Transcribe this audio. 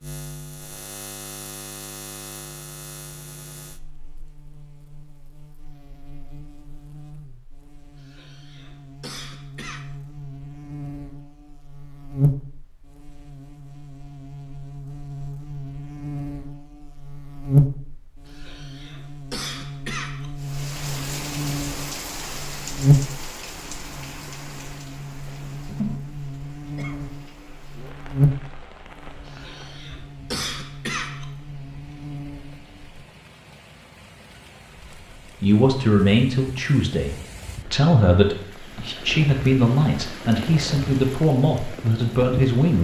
You was to remain till Tuesday. Tell her that she had been the light, and he simply the poor moth that had burnt his wings.